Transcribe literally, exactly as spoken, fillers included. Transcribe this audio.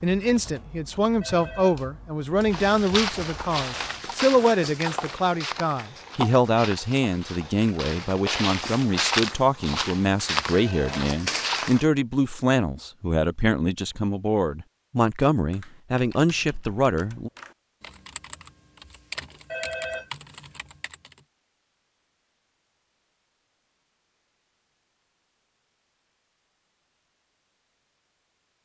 In an instant, he had swung himself over and was running down the roofs of the cars, silhouetted against the cloudy sky. He held out his hand to the gangway by which Montgomery stood talking to a massive gray-haired man in dirty blue flannels who had apparently just come aboard. Montgomery, having unshipped the rudder,